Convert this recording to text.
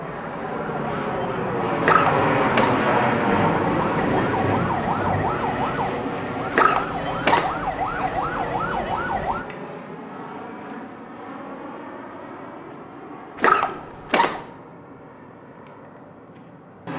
(no speech)